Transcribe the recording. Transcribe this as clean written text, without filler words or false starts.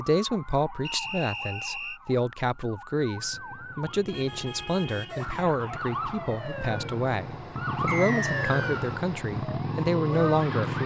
the days when Paul preached at Athens, the old capital of Greece, much of the ancient splendor and power of the Greek people had passed away, for the Romans had conquered their country, and they were no longer a free